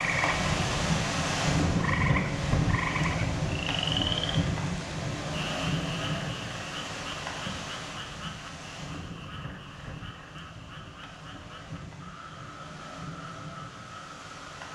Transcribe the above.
(no speech)